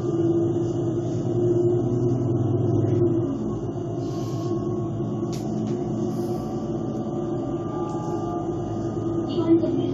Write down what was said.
(no speech)